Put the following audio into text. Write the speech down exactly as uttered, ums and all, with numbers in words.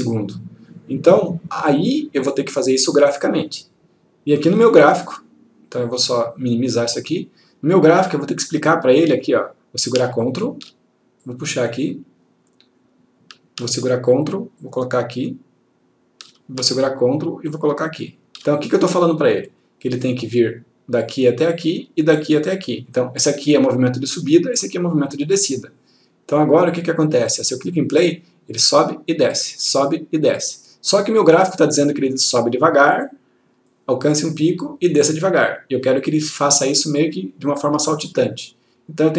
segundo. Então, aí eu vou ter que fazer isso graficamente. E aqui no meu gráfico, então eu vou só minimizar isso aqui, no meu gráfico eu vou ter que explicar para ele aqui, ó, vou segurar Ctrl, vou puxar aqui, vou segurar Ctrl, vou colocar aqui, vou segurar Ctrl e vou colocar aqui. Então, o que, que eu estou falando para ele? Que ele tem que vir daqui até aqui e daqui até aqui. Então, esse aqui é movimento de subida, esse aqui é movimento de descida. Então, agora, o que, que acontece? Se eu clico em Play, ele sobe e desce, sobe e desce. Só que meu gráfico está dizendo que ele sobe devagar, alcance um pico e desça devagar. Eu quero que ele faça isso meio que de uma forma saltitante. Então, eu tenho